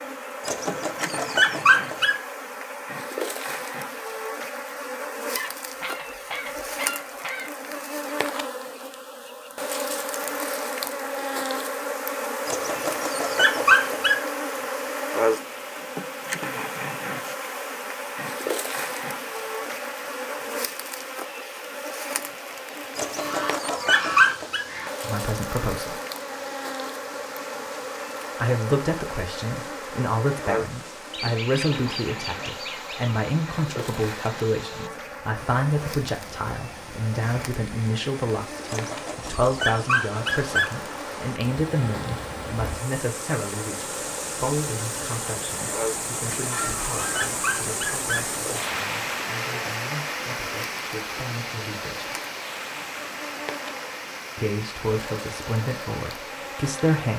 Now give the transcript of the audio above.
My present proposal. I have looked at the question in all its bearings. I have resolutely attacked it, and by incontrovertible calculations, I find that the projectile, endowed with an initial velocity of 12,000 yards per second, and aimed at the moon, must necessarily reach it. Followed in his confession, he contributes in policy to the progress of the science and gave a new emphasis to experimental research. Gaze towards her resplendent orb, kiss their hands,